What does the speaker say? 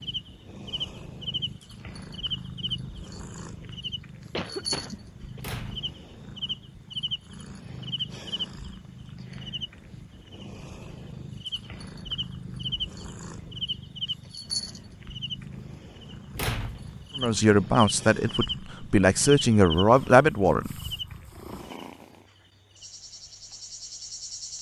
Hereabouts that it would be like searching a rabbit warren.